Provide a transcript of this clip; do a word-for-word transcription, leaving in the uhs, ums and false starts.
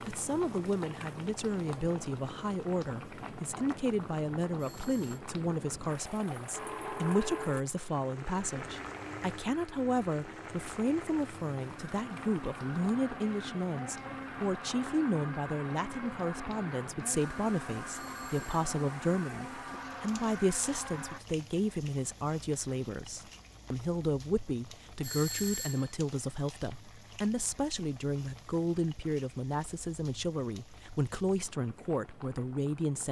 That some of the women had literary ability of a high order is indicated by a letter of Pliny to one of his correspondents, in which occurs the following passage. I cannot, however, refrain from referring to that group of learned English nuns who are chiefly known by their Latin correspondence with Saint Boniface, the Apostle of Germany, and by the assistance which they gave him in his arduous labors, from Hilda of Whitby to Gertrude and the Matildas of Helfta, and especially during that golden period of monasticism and chivalry when cloister and court were the radiant